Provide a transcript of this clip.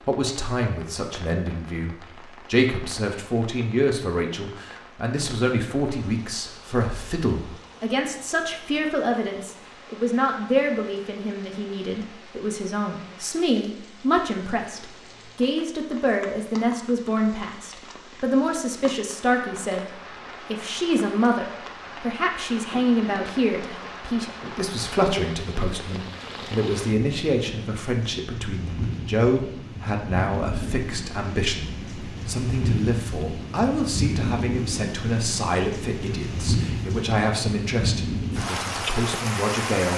What was time with such an end in view? Jacob served 14 years for Rachel, and this was only 40 weeks for a fiddle. Against such fearful evidence, it was not their belief in him that he needed, it was his own. Smee, much impressed, gazed at the bird as the nest was borne past. But the more suspicious Starkey said, "If she's a mother, perhaps she's hanging about here to help Peter." This was flattering to the postman, and it was the initiation of a friendship between them. Joe had now a fixed ambition, something to live for. "I will see to having him sent to an asylum for idiots, in which I have some interest," forgetting to postman Roger Gale